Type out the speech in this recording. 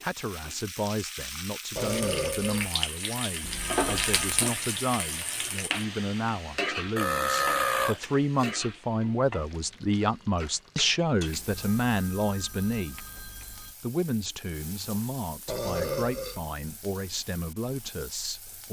Hatteras advised them not to go more than a mile away, as there was not a day, nor even an hour, to lose. For 3 months of fine weather was the utmost. This shows that a man lies beneath. The women's tombs are marked by a grapevine or a stem of lotus.